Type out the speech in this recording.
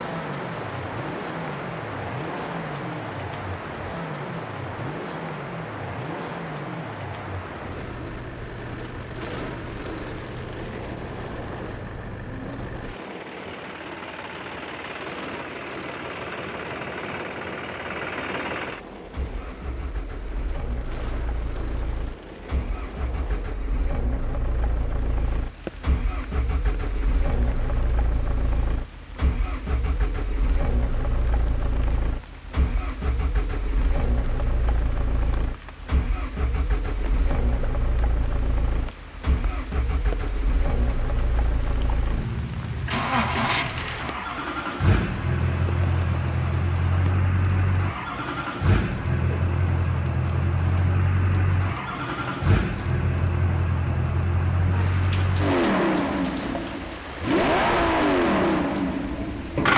(no speech)